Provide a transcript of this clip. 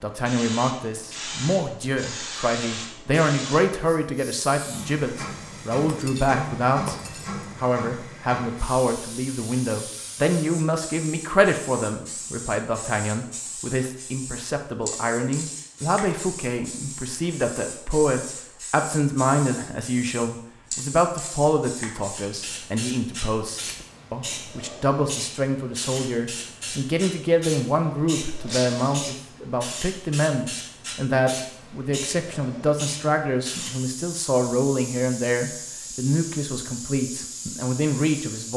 D'Artagnan remarked this. Mon Dieu, cried he, they are in a great hurry to get a sight of the gibbet. Raoul drew back without, however, having the power to leave the window. Then you must give me credit for them, replied D'Artagnan, with his imperceptible irony. L'Abbé Fouquet perceived that the poet, absent-minded as usual, was about to follow the two talkers, and he interposed, which doubles the strength of the soldier, and getting together in one group to the amount of about 50 men, and that, with the exception of a dozen stragglers whom he still saw rolling here and there, the nucleus was complete, and within reach of his voice.